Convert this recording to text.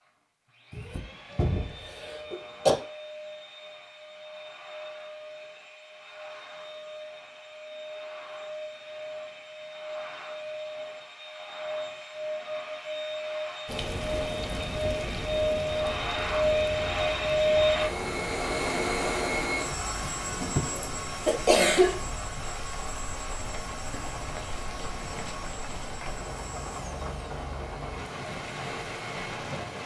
(no speech)